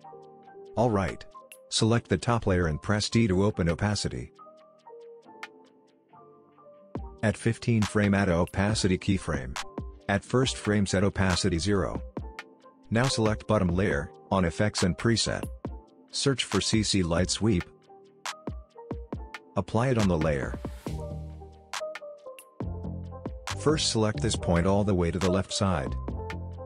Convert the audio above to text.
Alright. Select the top layer and press D to open opacity. At 15 frame add opacity keyframe. At first frame set opacity 0. Now select bottom layer, on effects and preset. Search for CC light sweep. Apply it on the layer. First select this point all the way to the left side.